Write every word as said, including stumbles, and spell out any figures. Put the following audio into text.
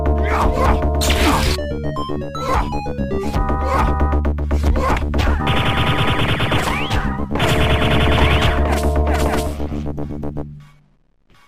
(no speech)